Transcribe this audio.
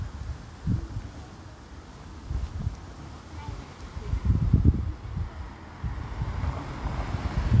(no speech)